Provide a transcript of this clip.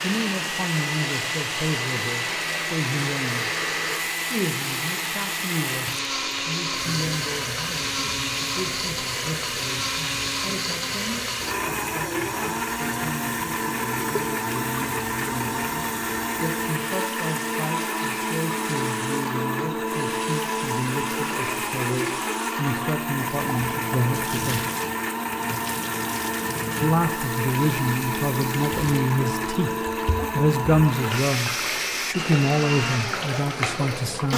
To me, what finding English so favorable for human is that English makes me remember good piece of history. What is that thing? That confess our Christ is close to you and work to keep the religion of the story in a certain department of the hospital. The last of the religion covered not only his teeth, but his gums as well. Took him all over without the slightest sound.